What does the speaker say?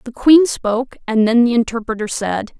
The queen spoke, and then the interpreter said,